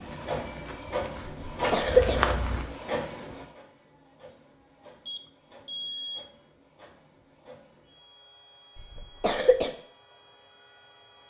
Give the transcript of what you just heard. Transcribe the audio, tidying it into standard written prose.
(no speech)